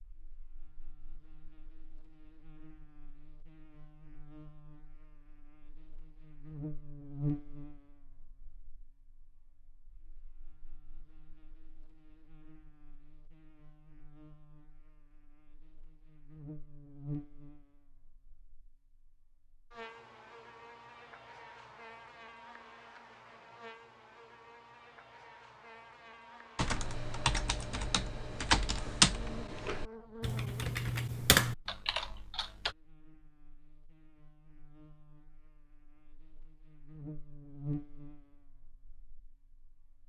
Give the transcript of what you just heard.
(no speech)